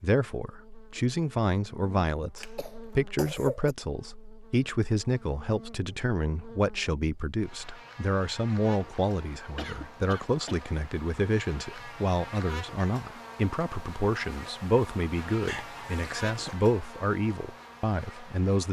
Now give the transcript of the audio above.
Therefore, choosing vines or violets, pictures or pretzels, each with his nickel helps to determine what shall be produced. There are some moral qualities, however, that are closely connected with efficiency, while others are not. In proper proportions, both may be good. In excess, both are evil. 5. And those